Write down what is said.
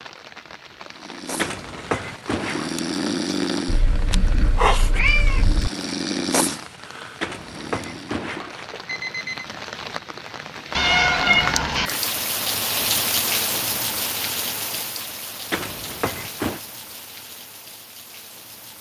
(no speech)